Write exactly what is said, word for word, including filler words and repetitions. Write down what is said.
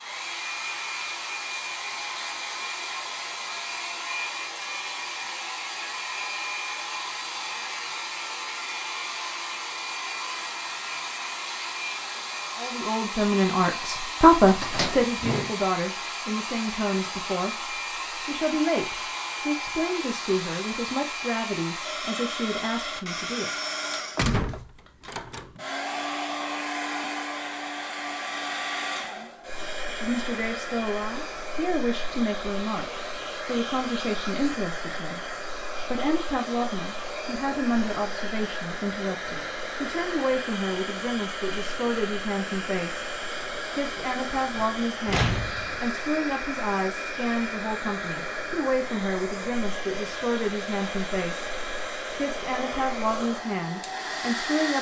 All the old feminine arts. "Papa," said his beautiful daughter, in the same tone as before, "we shall be late." He explained this to her with as much gravity as if she had asked him to do it. Was Mister Graves still alive? Pierre wished to make a remark, for the conversation interested him, but Anna Pávlovna, who had him under observation, interrupted. He turned away from her with a grimace that distorted his handsome face, kissed Anna Pávlovna's hand, and screwing up his eyes scanned the whole company. Turned away from her with a grimace that distorted his handsome face, kissed Anna Pávlovna's hand, and screwing up